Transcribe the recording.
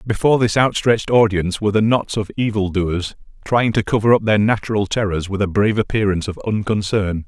Before this outstretched audience were the knots of evildoers, trying to cover up their natural terrors with a brave appearance of unconcern.